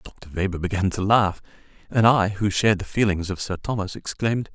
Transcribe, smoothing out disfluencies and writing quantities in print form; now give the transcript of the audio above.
Dr. Weber began to laugh, and I, who shared the feelings of Sir Thomas, exclaimed,